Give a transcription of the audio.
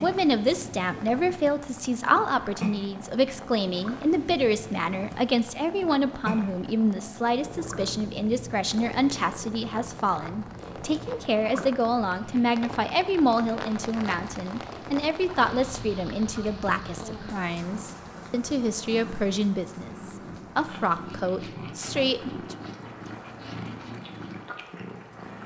Women of this stamp never fail to seize all opportunities of exclaiming, in the bitterest manner, against everyone upon whom even the slightest suspicion of indiscretion or unchastity has fallen, taking care as they go along to magnify every molehill into a mountain, and every thoughtless freedom into the blackest of crimes. Into history of Persian business. A frock coat, straight,